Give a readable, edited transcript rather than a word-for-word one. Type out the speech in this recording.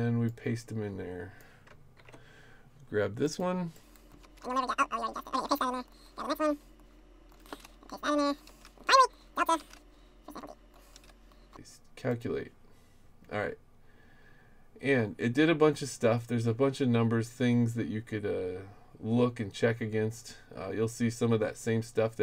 And we paste them in there. Grab this one. Oh, you already got it. Oh, you already paste that in there. Grab the next one. Paste that in there. Finally, delta. Calculate. Alright. And it did a bunch of stuff. There's a bunch of numbers, things that you could look and check against. You'll see some of that same stuff there.